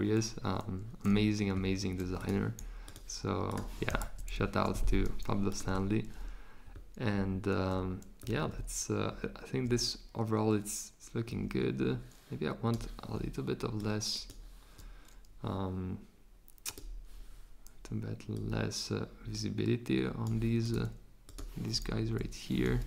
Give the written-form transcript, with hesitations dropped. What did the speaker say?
he is. Amazing designer. So yeah, shout out to Pablo Stanley. And yeah, that's I think this overall it's looking good. Maybe I want a little bit of less visibility on these guys right here.